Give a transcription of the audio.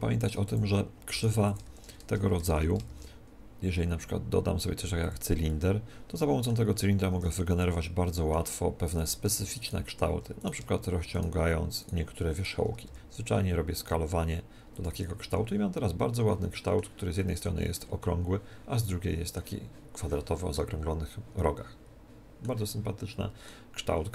pamiętać o tym, że krzywa tego rodzaju, jeżeli na przykład dodam sobie coś jak cylinder, to za pomocą tego cylindra mogę wygenerować bardzo łatwo pewne specyficzne kształty, na przykład rozciągając niektóre wierzchołki. Zwyczajnie robię skalowanie do takiego kształtu i mam teraz bardzo ładny kształt, który z jednej strony jest okrągły, a z drugiej jest taki kwadratowy o zaokrąglonych rogach. Bardzo sympatyczny kształt.